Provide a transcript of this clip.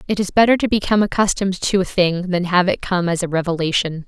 It is better to become accustomed to a thing than have it come as a revelation.